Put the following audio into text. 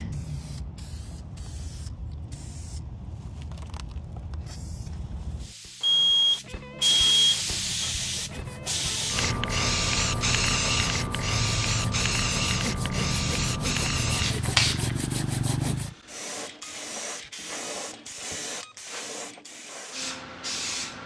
(no speech)